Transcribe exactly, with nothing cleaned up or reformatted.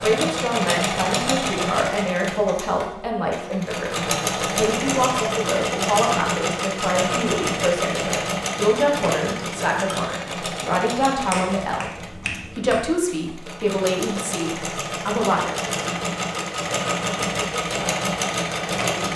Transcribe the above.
Brave strong men found in the streetcar an air full of health and life and vigor. As he walked up the road, the tall mountains with flying humility for center. Rolled down corner, sat in the corner, riding downtown on the L. He jumped to his feet, gave a lady the seat on the ladder.